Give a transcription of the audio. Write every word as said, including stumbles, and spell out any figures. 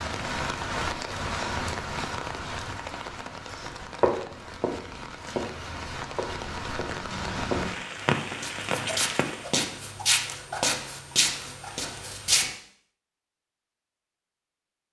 (no speech)